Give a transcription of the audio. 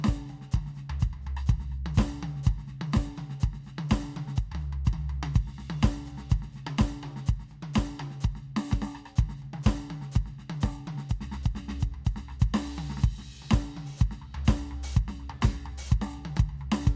(no speech)